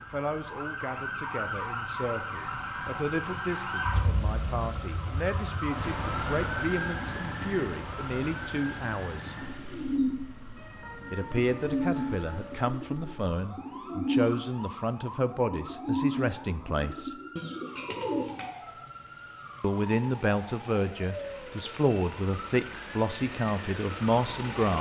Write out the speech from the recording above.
fellows all gathered together in circle at a little distance from my party, and there disputed with great vehemence and fury for nearly 2 hours. It appeared that a caterpillar had come from the fern and chosen the front of her bodice as his resting place. Within the belt of verdure was floored with a thick flossy carpet of moss and grass.